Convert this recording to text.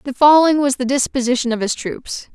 The following was the disposition of his troops.